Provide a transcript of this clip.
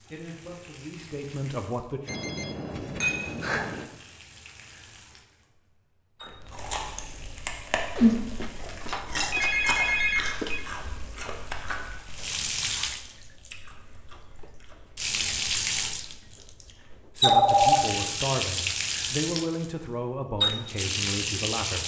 It is but the restatement of what the so that the people were starving. They were willing to throw a bone occasionally to the latter.